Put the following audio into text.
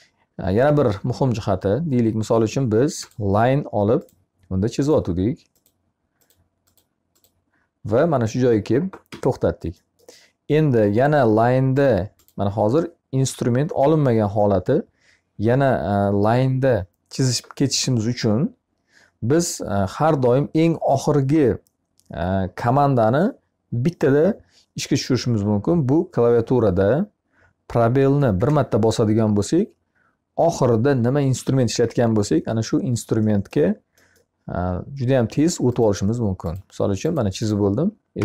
Yana bir muhim jihati, deylik, misol uchun biz line olib, unda chizib o'tdik va mana shu joyga kelib to'xtatdik. Endi yana line'da, mana hozir instrument olinmagan holati, yana line'da chizib ketishimiz uchun biz har doim eng oxirgi komandani bittada ishga tushirishimiz mumkin. Bu klaviaturada probelni bir marta bosadigan bo'lsak, oxirida nima instrument ishlatgan bo'lsak, ana shu instrumentga juda ham tez o'tib olishimiz mumkin. Misol uchun mana chizib bo'ldim.